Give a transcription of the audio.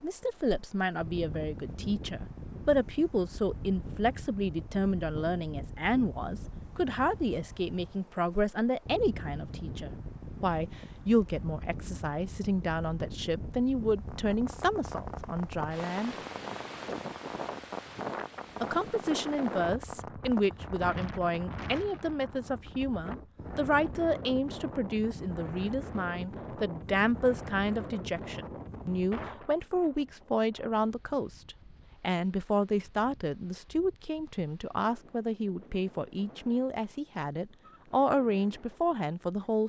Mr. Phillips might not be a very good teacher, but a pupil so inflexibly determined on learning as Anne was could hardly escape making progress under any kind of teacher. "Why, you'll get more exercise sitting down on that ship than you would turning somersaults on dry land." A composition in verse, in which, without employing any of the methods of humor, the writer aims to produce in the reader's mind the dampest kind of dejection, went for a week's voyage around the coast, and before they started the steward came to him to ask whether he would pay for each meal as he had it, or arrange beforehand for the whole